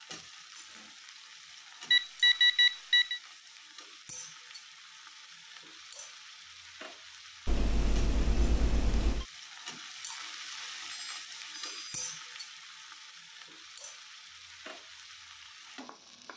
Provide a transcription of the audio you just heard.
(no speech)